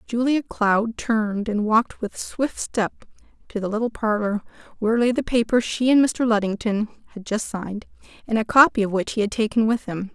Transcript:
Julia Cloud turned and walked with swift step to the little parlor where lay the paper she and Mr. Luddington had just signed, and a copy of which he had taken with him.